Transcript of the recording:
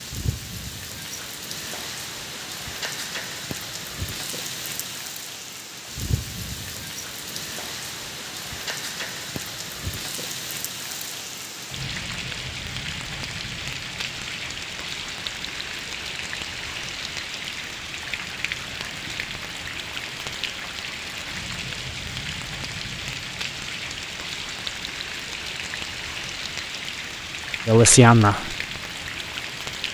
Elysiana.